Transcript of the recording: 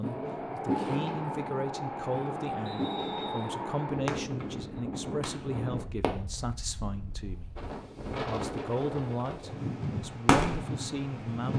The keen, invigorating cold of the air forms a combination which is inexpressibly health-giving and satisfying to me, whilst the golden light and this wonderful scene of mountain